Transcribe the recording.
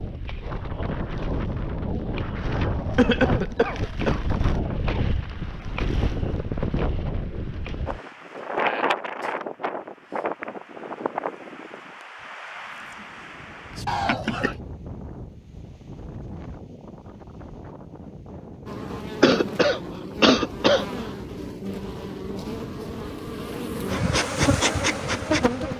(no speech)